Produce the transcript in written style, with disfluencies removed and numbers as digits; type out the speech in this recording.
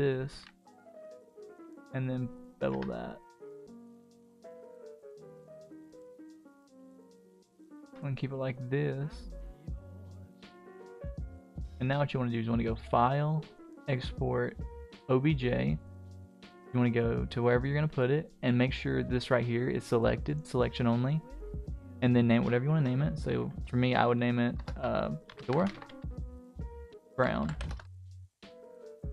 this, and then bevel that. And keep it like this. And now what you want to do is you want to go File, Export, OBJ. You want to go to wherever you're going to put it, and make sure this right here is selected, selection only. And then name whatever you want to name it. So for me, I would name it Dora Brown.